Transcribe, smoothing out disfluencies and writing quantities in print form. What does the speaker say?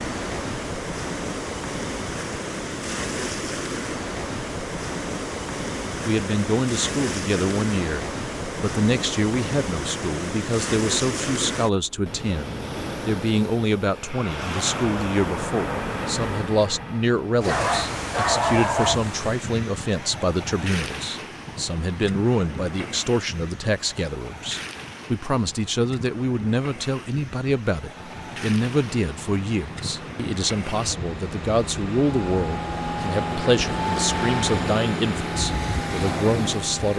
We had been going to school together 1 year, but the next year we had no school because there were so few scholars to attend, there being only about 20 in the school the year before. Some had lost near relatives, executed for some trifling offense by the tribunals. Some had been ruined by the extortion of the tax gatherers. We promised each other that we would never tell anybody about it, and never did for years. It is impossible that the gods who rule the world can have pleasure in the screams of dying infants or the groans of slaughter.